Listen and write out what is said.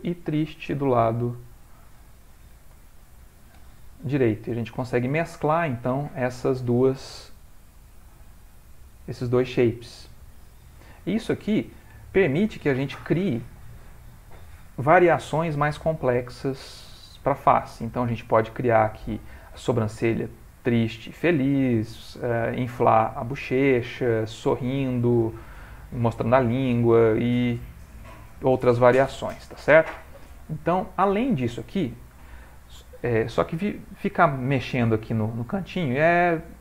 e triste do lado direito. E a gente consegue mesclar então esses dois shapes. Isso aqui permite que a gente crie variações mais complexas para a face. Então a gente pode criar aqui a sobrancelha triste e feliz, inflar a bochecha, sorrindo, mostrando a língua e outras variações, tá certo? Então, além disso aqui, só que ficar mexendo aqui no cantinho